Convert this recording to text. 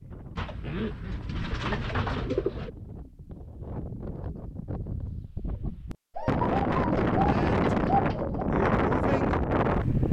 (no speech)